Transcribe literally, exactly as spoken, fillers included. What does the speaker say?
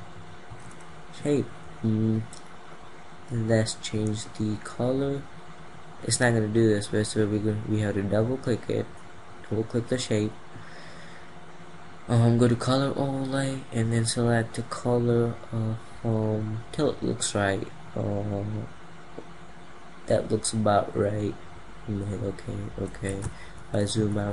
Okay, mm, let's change the color. It's not going to do this, but so we going we have to double click it, double click the shape. Um, go to color overlay and then select the color uh, um, till it looks right. Um, that looks about right. Okay, okay. I zoom out.